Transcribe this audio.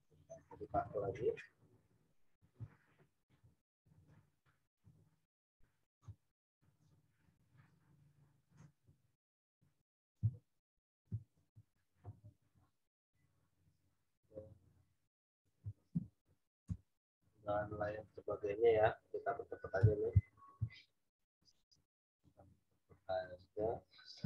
Dipakai lagi. Dan lain sebagainya ya, kita percepat aja nih. Aja.